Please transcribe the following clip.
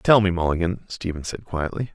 "Tell me, Mulligan," Stephen said quietly.